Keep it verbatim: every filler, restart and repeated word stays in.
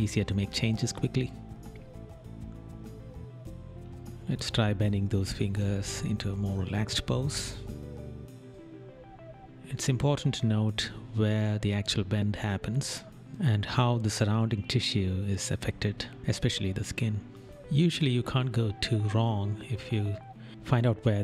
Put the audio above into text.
easier to make changes quickly. Let's try bending those fingers into a more relaxed pose. It's important to note where the actual bend happens and how the surrounding tissue is affected, especially the skin. Usually you can't go too wrong if you find out where